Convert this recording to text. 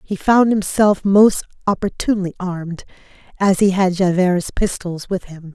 He found himself most opportunely armed, as he had Javert's pistols with him.